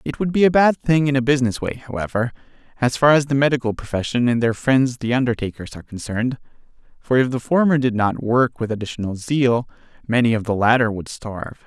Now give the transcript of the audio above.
It would be a bad thing in a business way, however, as far as the medical profession and their friends the undertakers are concerned, for if the former did not work with additional zeal, many of the latter would starve.